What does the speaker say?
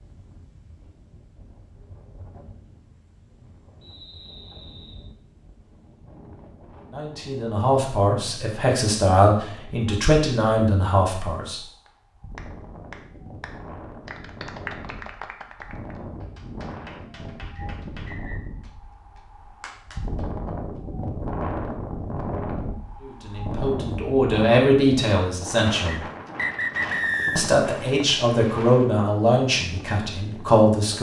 19.5 parts of hexastyle into 29.5 parts. In potent order, every detail is essential. Just at the edge of the corona, a line should be cut in, called the scope.